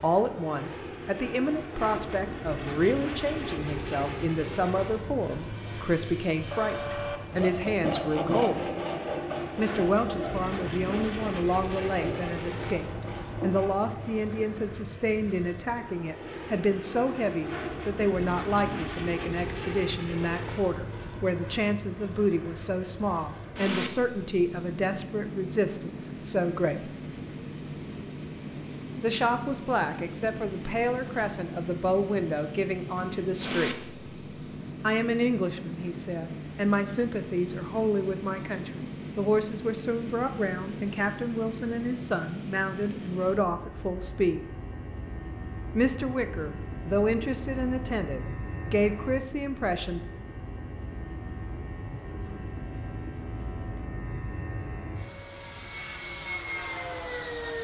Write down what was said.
all at once, at the imminent prospect of really changing himself into some other form, Chris became frightened, and his hands grew cold. Mr. Welch's farm was the only one along the lake that had escaped, and the loss the Indians had sustained in attacking it had been so heavy that they were not likely to make an expedition in that quarter, where the chances of booty were so small and the certainty of a desperate resistance so great. The shop was black except for the paler crescent of the bow window giving onto the street. "I am an Englishman," he said, "and my sympathies are wholly with my country." The horses were soon brought round, and Captain Wilson and his son mounted and rode off at full speed. Mr. Wicker, though interested and attentive, gave Chris the impression